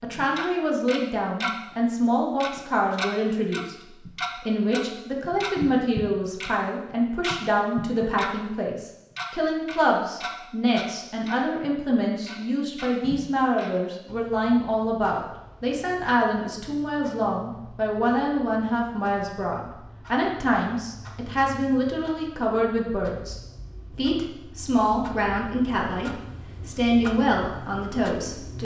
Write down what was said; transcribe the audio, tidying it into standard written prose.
A tramway was laid down, and small box cars were introduced, in which the collected material was piled and pushed down to the packing place, killing clubs, nets, and other implements used by these marauders were lying all about. Laysan Island is 2 miles long by 1 1/2 miles broad, and at times it has been literally covered with birds. Feet small, round, and cat like, standing well on the toes, to